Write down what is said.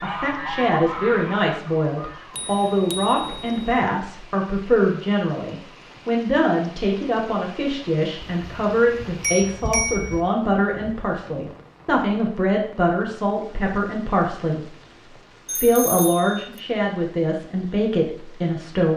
A fat shad is very nice boiled, although rock and bass are preferred generally. When done, take it up on a fish dish and cover it with egg sauce or drawn butter and parsley. Stuffing of bread, butter, salt, pepper, and parsley. Fill a large shad with this and bake it in a stove.